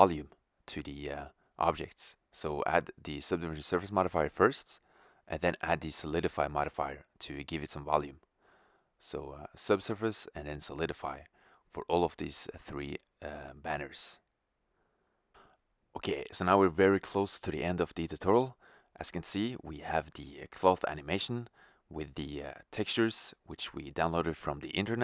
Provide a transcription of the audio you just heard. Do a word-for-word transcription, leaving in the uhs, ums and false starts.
volume to the uh, objects. So add the subdivision surface modifier first, and then add the solidify modifier to give it some volume. So uh, subsurface and then solidify for all of these uh, three uh, banners. Okay, so now we're very close to the end of the tutorial. As you can see, we have the uh, cloth animation with the uh, textures which we downloaded from the internet.